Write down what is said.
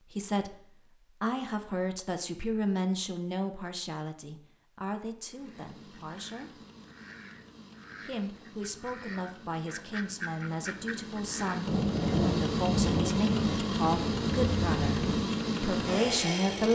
He said, "I have heard that superior men show no partiality. Are they too, then, partial?" Him who is spoken of by his kinsmen as a dutiful son, whom the folks of his neighborhood call good brother. Perforation at the